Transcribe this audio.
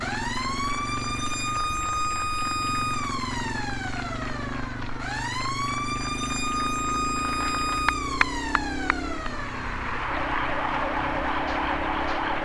(no speech)